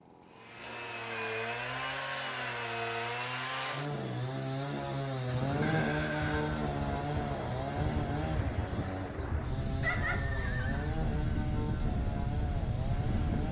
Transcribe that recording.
(no speech)